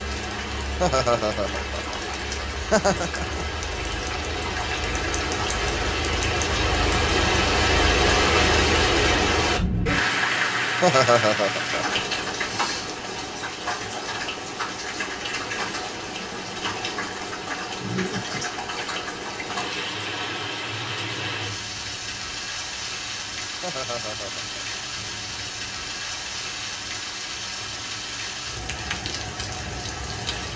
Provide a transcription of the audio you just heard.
(no speech)